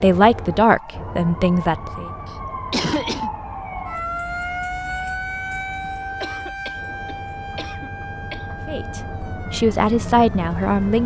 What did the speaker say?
They like the dark and things that play. Fate. She was at his side now, her arm linked.